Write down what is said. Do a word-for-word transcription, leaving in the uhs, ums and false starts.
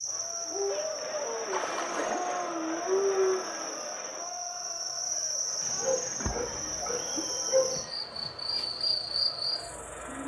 (no speech)